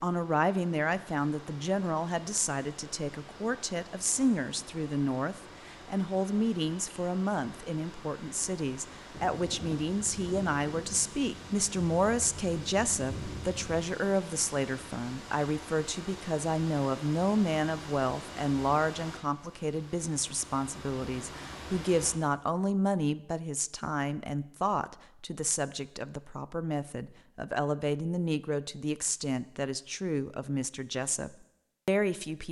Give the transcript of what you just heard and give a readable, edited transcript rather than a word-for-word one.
On arriving there, I found that the general had decided to take a quartet of singers through the north and hold meetings for a month in important cities, at which meetings he and I were to speak. Mr. Morris K. Jessup, the treasurer of the Slater Fund, I refer to because I know of no man of wealth and large and complicated business responsibilities who gives not only money but his time and thought to the subject of the proper method of elevating the Negro to the extent that is true of Mr. Jessup. Very few people